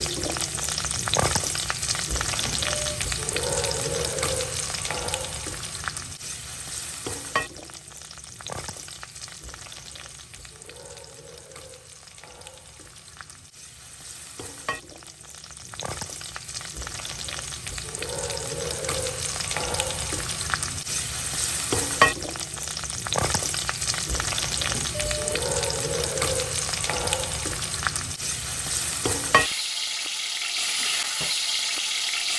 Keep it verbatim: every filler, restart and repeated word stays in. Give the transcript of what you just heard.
(no speech)